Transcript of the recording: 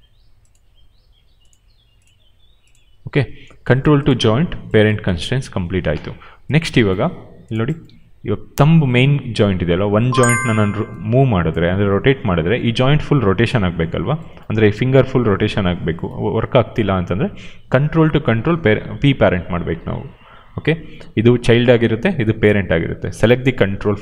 Okay, control to joint parent constraints complete ಆಯಿತು. Next ಇವಾಗ ಇಲ್ಲಿ ನೋಡಿ, ಇವಾಗ ತಂಬ್ ಮೇನ್ ಜಾಯಿಂಟ್ ಇದೆಯಲ್ಲ, ಒಂದು ಜಾಯಿಂಟ್ನ ನಾನು ಮೂವ್ ಮಾಡಿದ್ರೆ ಅಂದರೆ ರೊಟೇಟ್ ಮಾಡಿದ್ರೆ ಈ ಜಾಯಿಂಟ್ ಫುಲ್ ರೊಟೇಷನ್ ಆಗಬೇಕಲ್ವ, ಅಂದರೆ ಈ ಫಿಂಗರ್ ಫುಲ್ ರೊಟೇಷನ್ ಆಗಬೇಕು. ವರ್ಕ್ ಆಗ್ತಿಲ್ಲ ಅಂತಂದರೆ control to control P parent ಮಾಡಬೇಕು ನಾವು. ಓಕೆ, ಇದು ಚೈಲ್ಡ್ ಆಗಿರುತ್ತೆ, ಇದು ಪೇರೆಂಟ್ ಆಗಿರುತ್ತೆ. Select the control